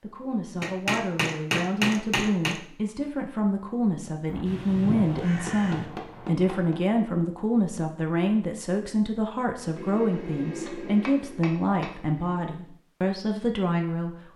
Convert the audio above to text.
The coolness of a water lily rounding into bloom is different from the coolness of an evening wind in summer, and different again from the coolness of the rain that soaks into the hearts of growing things and gives them life and body. The colors of the drawing room